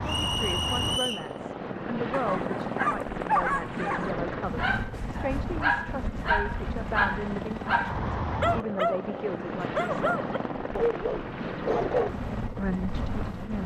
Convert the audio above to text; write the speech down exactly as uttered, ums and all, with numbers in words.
History is one of romance, and the world which delights in romance is yellow-coloured, strangely mistrusts those which are bound in living passions, even though they be gilded like this. I'm an agitated man.